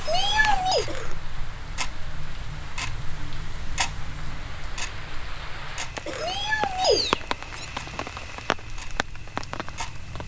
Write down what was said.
(no speech)